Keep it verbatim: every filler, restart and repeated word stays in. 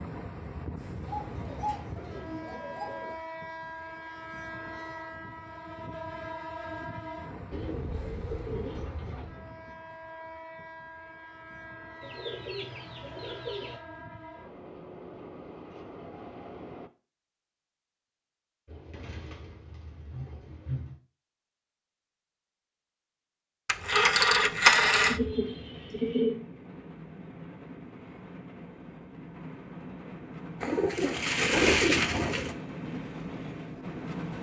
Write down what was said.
(no speech)